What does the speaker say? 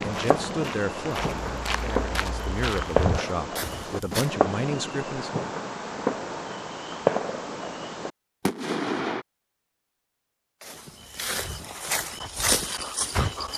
and Jeff stood there flushed against the mirror of the little shop, with a bunch of mining script in his hand.